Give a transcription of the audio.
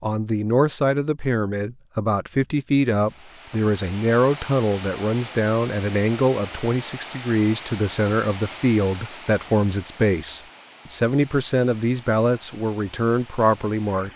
On the north side of the pyramid, about 50 feet up, there is a narrow tunnel that runs down at an angle of 26 degrees to the center of the field that forms its base. 70% of these ballots were returned properly marked.